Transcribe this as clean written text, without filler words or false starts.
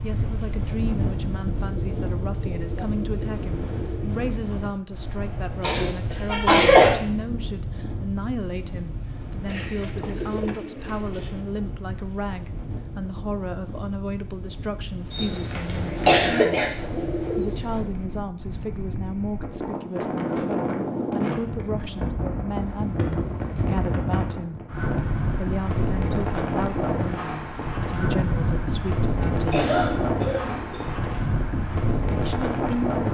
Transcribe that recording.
Yes, it was like a dream in which a man fancies that a ruffian is coming to attack him, and raises his arm to strike that ruffian a terrible blow which he knows should annihilate him, but then feels that his arm drops powerless and limp like a rag, and the horror of unavoidable destruction seizes him in its helplessness. With the child in his arms his figure was now more conspicuous than before, and a group of Russians, both men and women, gathered about him. Belliard began talking loudly and eagerly to the generals of the suite around him. "Russia is in the